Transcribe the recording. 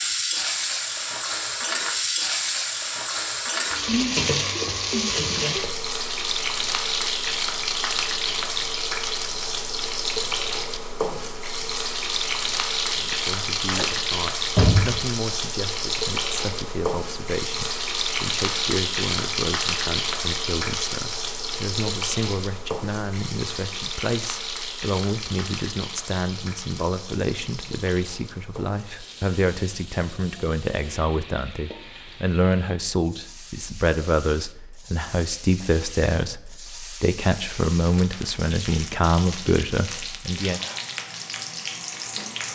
Point of view of art. Nothing more suggestive in its subtlety of observation than Shakespeare's drawing of Rosencrantz and Guildenstern. There is not a single wretched man in this wretched place along with me who does not stand in symbolic relation to the very secret of life. Have the artistic temperament to go into exile with Dante and learn how salt is the bread of others and how steep their stairs. They catch for a moment the serenity and calm of Goethe, and yet